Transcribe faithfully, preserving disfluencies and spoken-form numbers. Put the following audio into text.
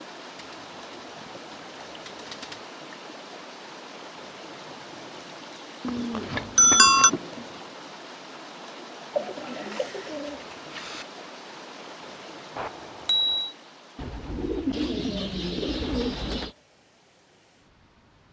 (no speech)